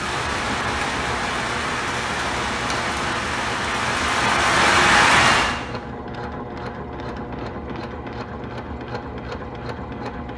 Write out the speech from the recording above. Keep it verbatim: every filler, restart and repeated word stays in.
(no speech)